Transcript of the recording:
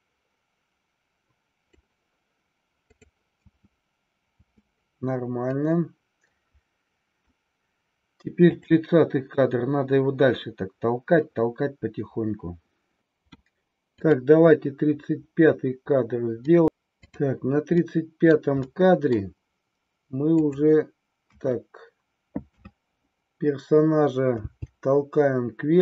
Нормально. Теперь 30-й кадр. Надо его дальше так толкать потихоньку. Так, давайте 35-й кадр сделаем. Так, на 35-м кадре мы уже так персонажа толкаем кверху.